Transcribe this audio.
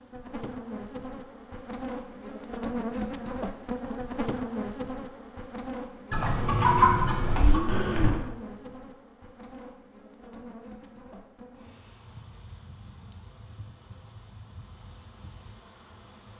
(no speech)